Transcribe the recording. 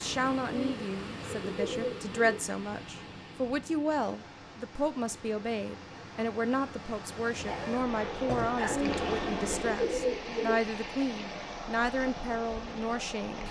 shall not need you, said the bishop, to dread so much. For wit you well, the Pope must be obeyed, and it were not the Pope's worship, nor my poor honesty to wit you distress, neither the Queen, neither in peril nor shame,